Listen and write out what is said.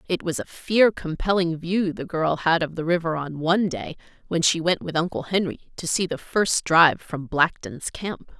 It was a fear-compelling view the girl had of the river on one day when she went with Uncle Henry to see the first drive from Blackton's camp.